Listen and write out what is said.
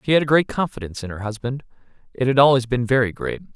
She had a great confidence in her husband. It had always been very great.